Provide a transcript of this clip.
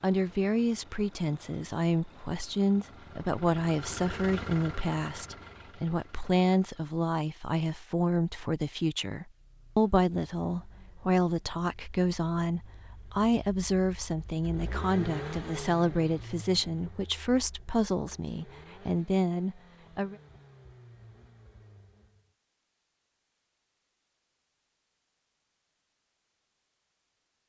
Under various pretenses, I am questioned about what I have suffered in the past and what plans of life I have formed for the future. Little by little, while the talk goes on, I observe something in the conduct of the celebrated physician which first puzzles me, and then